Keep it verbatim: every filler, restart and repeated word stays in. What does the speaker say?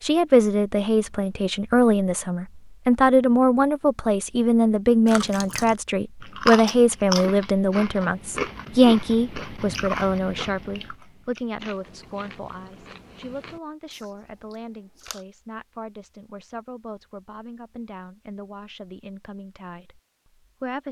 She had visited the Hayes plantation early in the summer, and thought it a more wonderful place even than the big mansion on Tradd Street, where the Hayes family lived in the winter months. "Yankee," whispered Eleanor sharply, looking at her with scornful eyes. She looked along the shore at the landing place not far distant where several boats were bobbing up and down in the wash of the incoming tide. "Wherever